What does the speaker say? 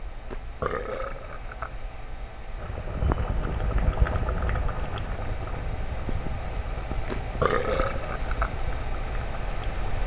(no speech)